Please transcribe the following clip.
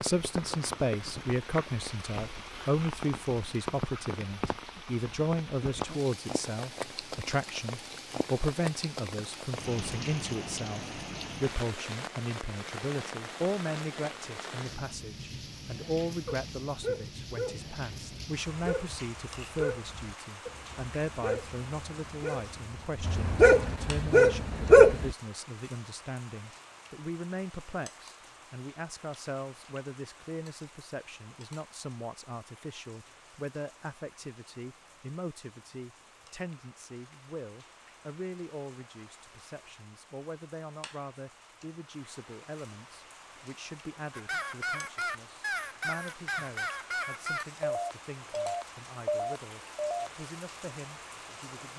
Substance in space we are cognizant of only through forces operative in it, either drawing others towards itself, attraction, or preventing others from forcing into itself, repulsion and impenetrability. All men neglect it in the passage, and all regret the loss of it when 'tis past. We shall now proceed to fulfil this duty, and thereby throw not a little light on the question of determination about the business of the understanding. But we remain perplexed, and we ask ourselves whether this clearness of perception is not somewhat artificial, whether affectivity, emotivity, tendency, will, are really all reduced to perceptions, or whether they are not rather irreducible elements which should be added to the consciousness. Man of his merit had something else to think of than idle riddles. It was enough for him that he was